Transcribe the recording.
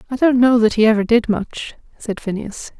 "I don't know that he ever did much," said Phineas.